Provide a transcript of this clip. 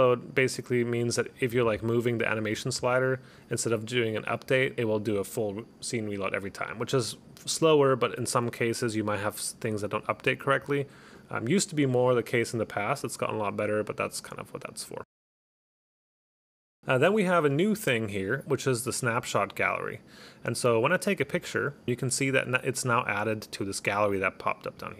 It basically means that if you're like moving the animation slider, instead of doing an update, it will do a full scene reload every time, which is slower, but in some cases you might have things that don't update correctly. Used to be more the case in the past. It's gotten a lot better, but that's kind of what that's for. Then we have a new thing here, which is the snapshot gallery. And so when I take a picture, you can see that it's now added to this gallery that popped up down